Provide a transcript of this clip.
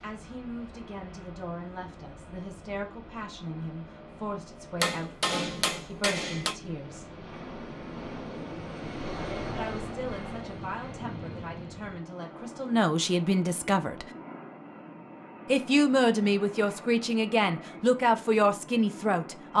As he moved again to the door and left us, the hysterical passion in him forced its way out. He burst into tears. But I was still in such a vile temper that I determined to let Crystal know she had been discovered. "If you murder me with your screeching again, look out for your skinny throat.